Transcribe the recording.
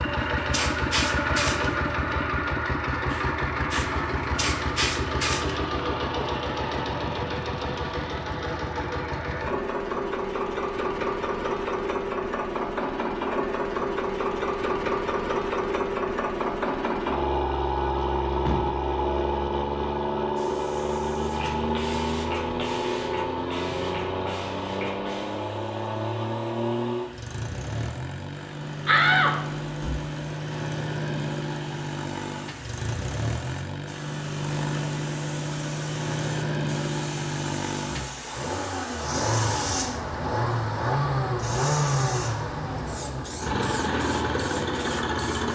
(no speech)